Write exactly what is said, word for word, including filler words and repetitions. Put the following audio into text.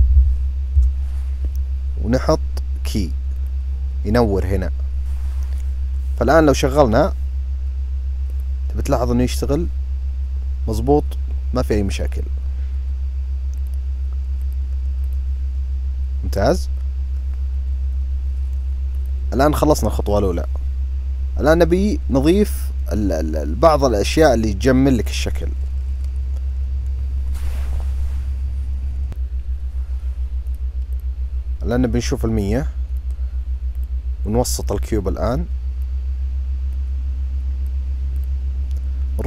ونحط كي ينور هنا. فالآن لو شغلنا بتلاحظ انه يشتغل مظبوط، ما في اي مشاكل. ممتاز. الآن خلصنا الخطوة الأولى. الآن نبي نضيف بعض الأشياء اللي تجمل لك الشكل. الآن نبي نشوف المية ونوسط الكيوب الآن.